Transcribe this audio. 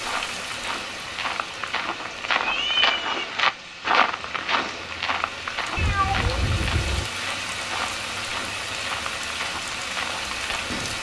(no speech)